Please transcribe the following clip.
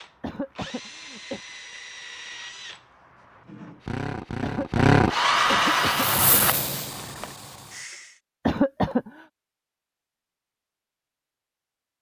(no speech)